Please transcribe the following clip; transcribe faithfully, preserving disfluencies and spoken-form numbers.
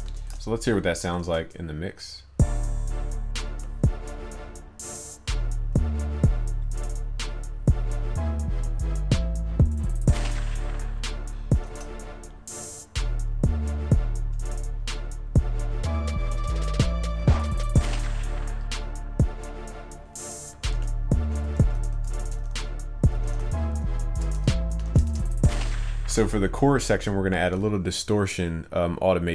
So let's hear what that sounds like in the mix. So for the chorus section, we're going to add a little distortion um, automation.